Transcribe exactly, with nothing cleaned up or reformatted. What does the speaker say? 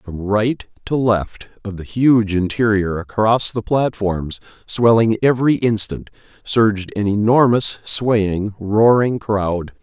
from right to left of the huge interior across the platforms, swelling every instant, surged an enormous, swaying, roaring crowd.